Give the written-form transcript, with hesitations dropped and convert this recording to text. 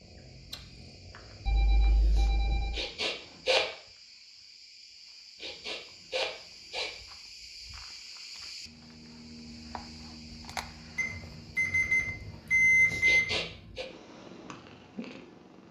(no speech)